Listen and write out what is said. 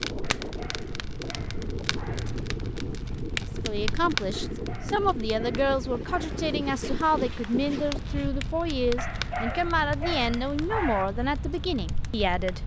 Successfully accomplished, some of the other girls were cogitating as to how they could meander through the 4 years and come out at the end knowing no more than at the beginning. He added,